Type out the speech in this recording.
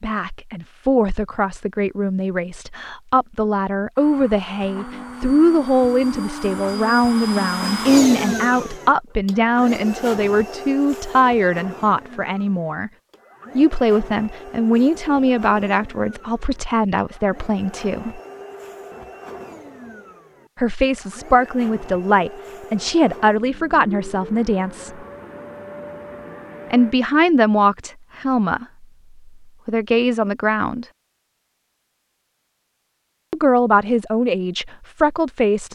Back and forth across the great room they raced, up the ladder, over the hay, through the hole into the stable, round and round, in and out, up and down, until they were too tired and hot for any more. You play with them, and when you tell me about it afterwards, I'll pretend I was there playing too." Her face was sparkling with delight, and she had utterly forgotten herself in the dance. And behind them walked Helma, with her gaze on the ground. A girl about his own age, freckled-faced,